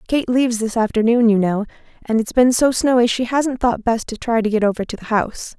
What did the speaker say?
Kate leaves this afternoon, you know, and it's been so snowy she hasn't thought best to try to get over to the house.